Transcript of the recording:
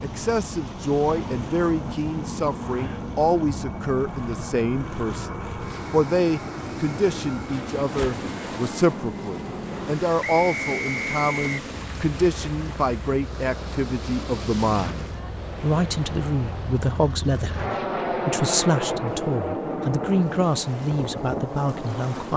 Excessive joy and very keen suffering always occur in the same person, for they condition each other reciprocally, and are also in common conditioned by great activity of the mind. Right into the room with the hog's leather hammer, which was slashed and torn, and the green grass and leaves about the balcony hung quite